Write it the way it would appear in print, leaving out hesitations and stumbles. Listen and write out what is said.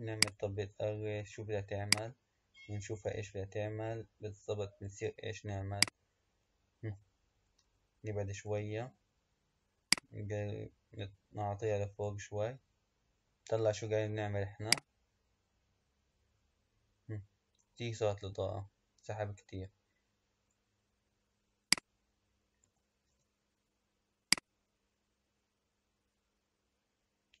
نعمل تطبيق array شو بدها تعمل ونشوفها ايش بدها تعمل بالضبط. بنصير ايش نعمل نبعد شوية نعطيها لفوق شوي. طلع شو قاعدين نعمل احنا. كتير صارت الإضاءة سحب كتير.